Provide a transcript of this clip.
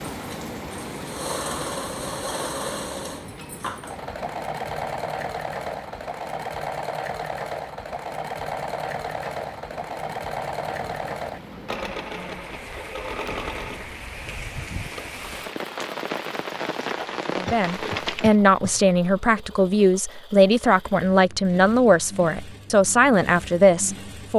Ben. And notwithstanding her practical views, Lady Throckmorton liked him none the worse for it. So silent after this,